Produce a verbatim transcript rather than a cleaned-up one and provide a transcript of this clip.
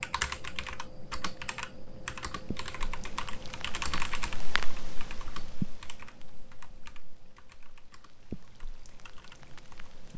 (no speech)